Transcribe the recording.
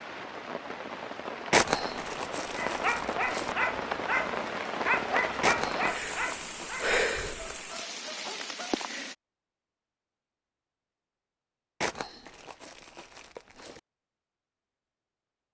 (no speech)